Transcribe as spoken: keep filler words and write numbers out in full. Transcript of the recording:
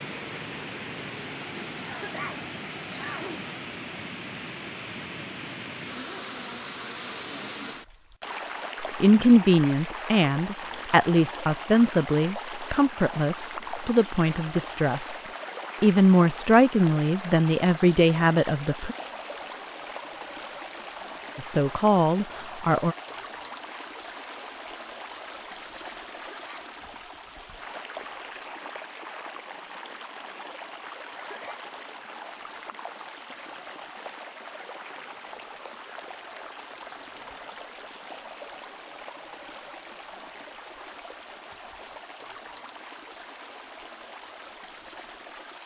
Inconvenient and, at least ostensibly, comfortless to the point of distress. Even more strikingly than the everyday habit of the so-called are or